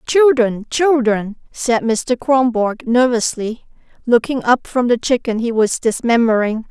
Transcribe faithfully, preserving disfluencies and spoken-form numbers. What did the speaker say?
"Children, children," said Mister Kronborg nervously, looking up from the chicken he was dismembering.